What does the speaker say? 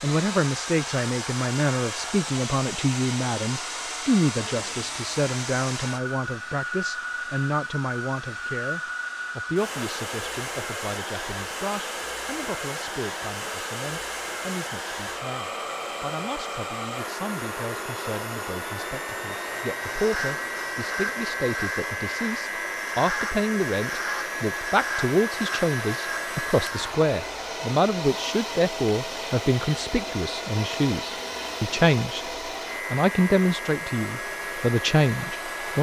and whatever mistakes I make in my manner of speaking upon it to you, madam, do me the justice to set them down to my want of practice, and not to my want of care." Of the obvious suggestion offered by the Japanese brush and the bottle of spirit gun or cement, I need not speak more, but I must trouble you with some details concerning the broken spectacles. Yet the porter distinctly stated that the deceased, after paying the rent, walked back towards his chambers across the square, the mud of which should therefore have been conspicuous on his shoes. He changed, and I can demonstrate to you that a change